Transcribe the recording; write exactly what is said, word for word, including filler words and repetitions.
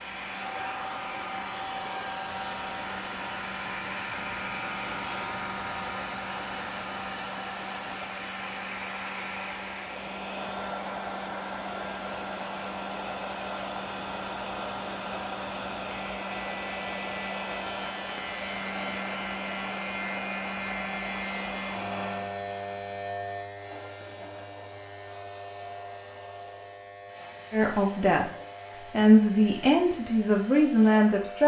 Of that, and the entities of reason and abstraction